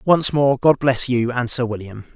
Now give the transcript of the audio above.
Once more, God bless you and Sir William.